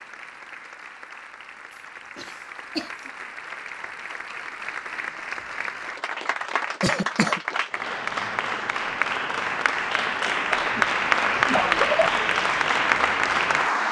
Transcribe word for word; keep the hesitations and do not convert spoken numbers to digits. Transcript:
(no speech)